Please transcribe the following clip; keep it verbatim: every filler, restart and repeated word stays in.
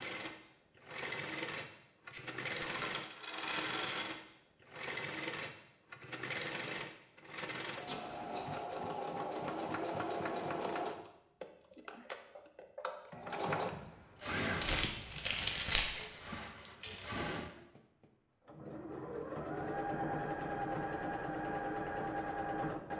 (no speech)